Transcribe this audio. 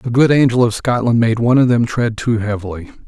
The good angel of Scotland made one of them tread too heavily.